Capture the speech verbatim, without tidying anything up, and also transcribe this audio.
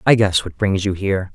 I guess what brings you here.